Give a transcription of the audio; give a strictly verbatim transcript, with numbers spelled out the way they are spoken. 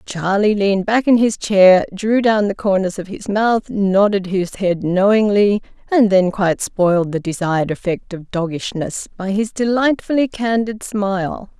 Charlie leaned back in his chair, drew down the corners of his mouth, nodded his head knowingly, and then quite spoiled the desired effect of doggishness by his delightfully candid smile.